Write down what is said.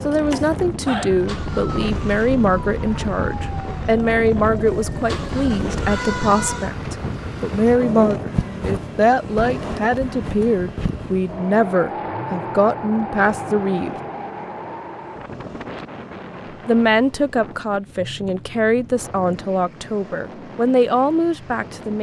So there was nothing to do but leave Mary Margaret in charge, and Mary Margaret was quite pleased at the prospect. But Mary Margaret, if that light hadn't appeared, we'd never have gotten past the reef. The men took up cod fishing and carried this on till October, when they all moved back to the